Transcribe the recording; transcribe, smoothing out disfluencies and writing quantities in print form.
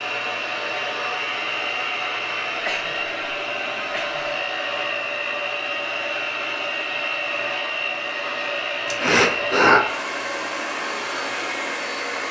(no speech)